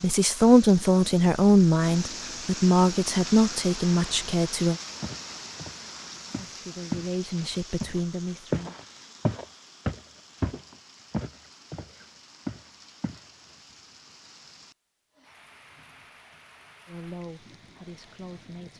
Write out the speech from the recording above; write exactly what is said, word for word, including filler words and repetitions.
Missus Thornton thought in her own mind that Margaret had not taken much care to her, as to the relationship between the Mithras. Low at his close mate's